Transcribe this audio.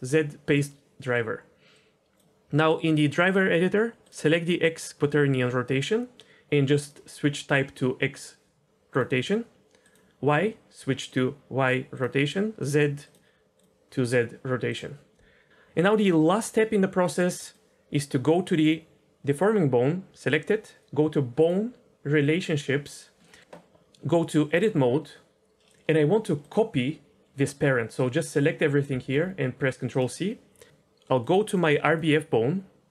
Z-paste driver. Now in the driver editor, select the X quaternion rotation and just switch type to X rotation. Y, switch to Y rotation. Z to Z rotation. And now the last step in the process is to go to the deforming bone, select it, go to bone relationships, go to edit mode, and I want to copy this parent. So just select everything here and press Ctrl C. I'll go to my RBF bone,